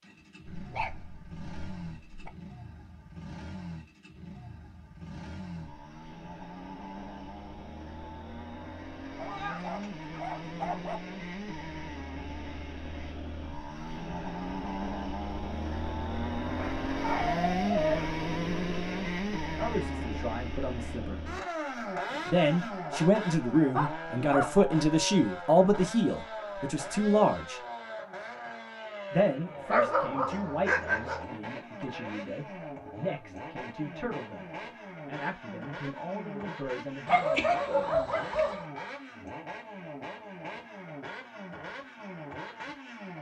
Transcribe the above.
Others used to try and put on the slipper. Then, she went into the room and got her foot into the shoe, all but the heel, which was too large. Then, first came 2 white legs in the kitchen window, next came 2 turtle doves, and after them came all the little birds and the dogs.